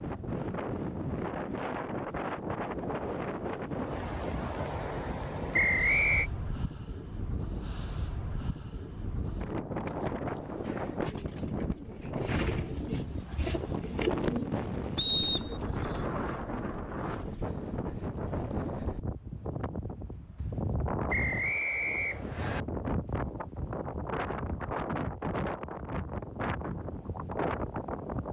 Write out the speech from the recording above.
(no speech)